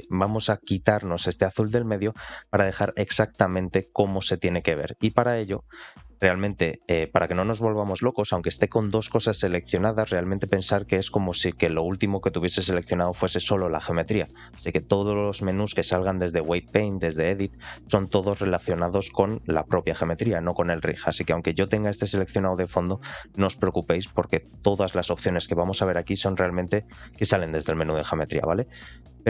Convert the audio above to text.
vamos a quitarnos este azul del medio para dejar exactamente cómo se tiene que ver. Y para ello, realmente, para que no nos volvamos locos, aunque esté con dos cosas seleccionadas, realmente pensar que es como si que lo último que tuviese seleccionado fuese solo la geometría. Así que todos los menús que salgan desde Weight Paint, desde Edit, son todos relacionados con la propia geometría, no con el rig. Así que aunque yo tenga este seleccionado de fondo, no os preocupéis porque todas las opciones que vamos a ver aquí son realmente que salen desde el menú de geometría, ¿vale?